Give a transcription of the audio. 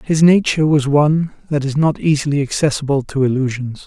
His nature was one that is not easily accessible to illusions.